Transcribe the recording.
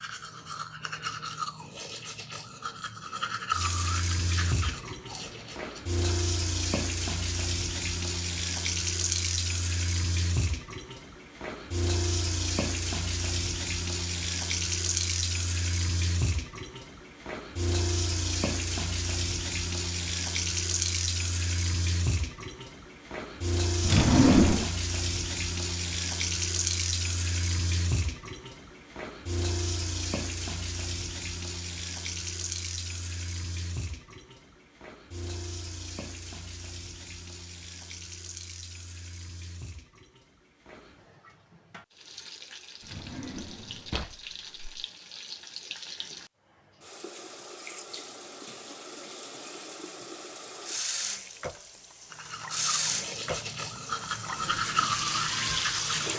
(no speech)